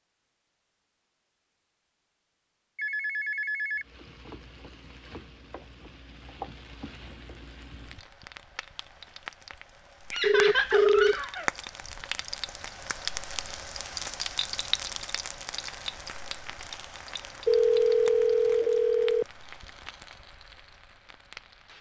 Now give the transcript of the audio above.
(no speech)